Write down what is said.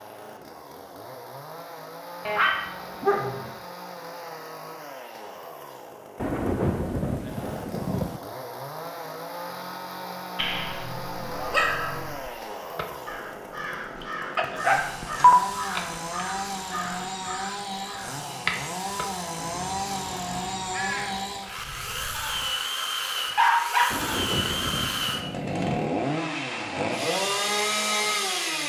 (no speech)